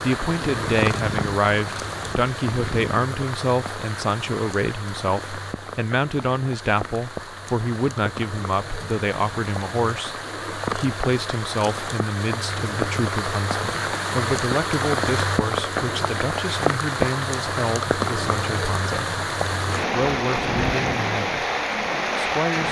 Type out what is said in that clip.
The appointed day having arrived, Don Quixote armed himself, and Sancho arrayed himself, and mounted on his Dapple, for he would not give him up, though they offered him a horse. He placed himself in the midst of the troop of huntsmen. Of the delectable discourse which the Duchess and her damsels held with Sancho Panza, well worth reading and noting. Squires